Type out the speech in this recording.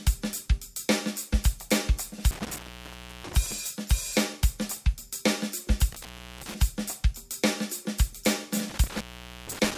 (no speech)